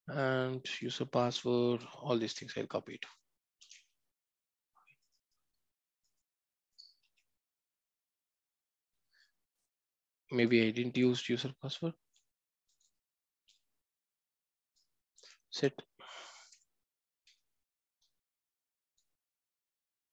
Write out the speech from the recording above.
and user password, all these things I'll copy it. Maybe I didn't use user password. Set.